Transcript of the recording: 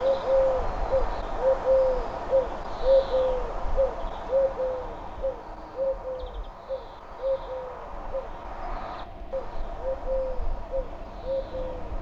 (no speech)